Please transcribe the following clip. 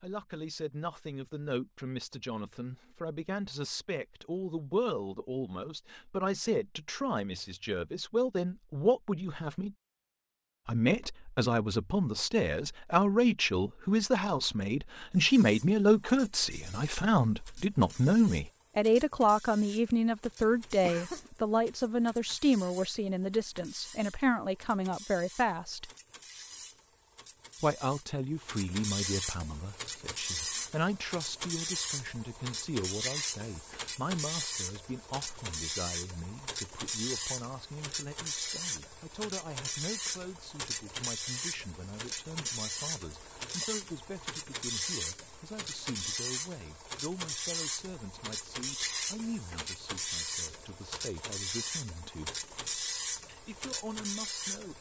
I luckily said nothing of the note from Mr. Jonathan, for I began to suspect all the world almost, but I said to try Mrs. Jervis, "Well then, what would you have me?" I met, as I was upon the stairs, our Rachel, who is the housemaid, and she made me a low curtsy, and I found did not know me. At 8 o'clock on the evening of the 3rd day, the lights of another steamer were seen in the distance, and apparently coming up very fast. "Why, I'll tell you freely, my dear Pamela," said she, "and I trust to your discretion to conceal what I say. My master has been often desiring me to put you upon asking him to let you stay. I told her I had no clothes suitable to my condition when I returned to my father's, and so it was better to begin here, as I was soon to go away, that all my fellow servants might see I knew how to suit myself to the state I was returning to. If your honour must know,